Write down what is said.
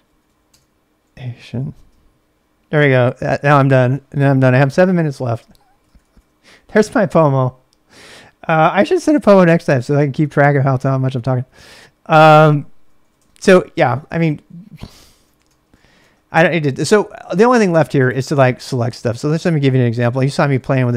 There we go. Now I'm done. I have 7 minutes left. There's my Pomo. I should set a Pomo next time so I can keep track of how much I'm talking. So yeah, I mean, so the only thing left here is to like select stuff. So let's let me give you an example. You saw me playing with